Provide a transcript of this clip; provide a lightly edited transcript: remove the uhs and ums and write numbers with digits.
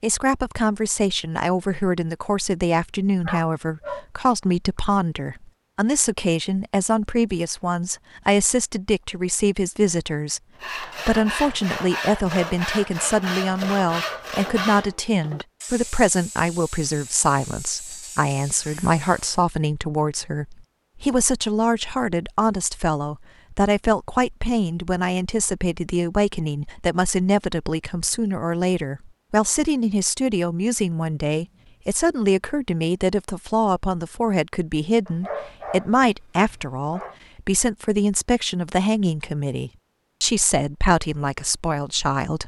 A scrap of conversation I overheard in the course of the afternoon, however, caused me to ponder. On this occasion, as on previous ones, I assisted Dick to receive his visitors, but unfortunately Ethel had been taken suddenly unwell and could not attend. For the present I will preserve silence, I answered, my heart softening towards her. He was such a large-hearted, honest fellow that I felt quite pained when I anticipated the awakening that must inevitably come sooner or later. While sitting in his studio musing one day, it suddenly occurred to me that if the flaw upon the forehead could be hidden, it might, after all, be sent for the inspection of the hanging committee. She said, pouting like a spoiled child,